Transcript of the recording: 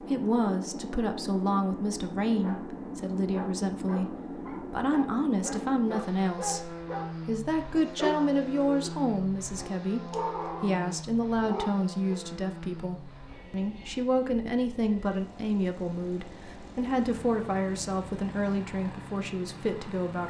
"It was, to put up so long with Mr. Vrain," said Lydia resentfully. "But I'm honest if I'm nothing else." "Is that good gentleman of yours home, Mrs. Kebby?" he asked in the loud tones used to deaf people. She woke in anything but an amiable mood, and had to fortify herself with an early drink before she was fit to go about